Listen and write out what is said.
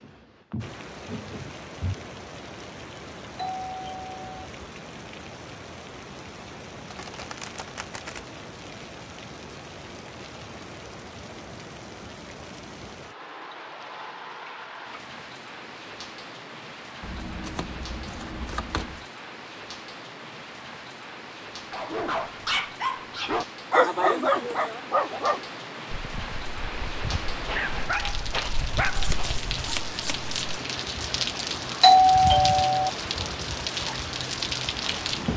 (no speech)